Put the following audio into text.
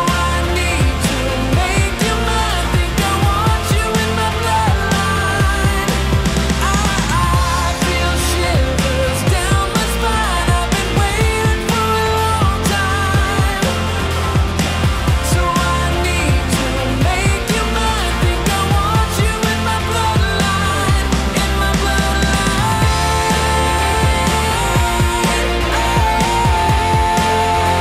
(no speech)